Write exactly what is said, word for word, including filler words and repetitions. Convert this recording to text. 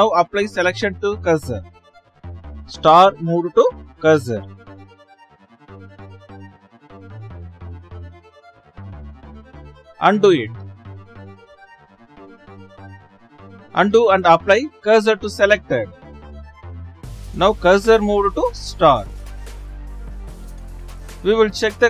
Now apply selection to cursor. Star moved to cursor. Undo it. Undo and apply cursor to selected. Now cursor moved to star. We will check the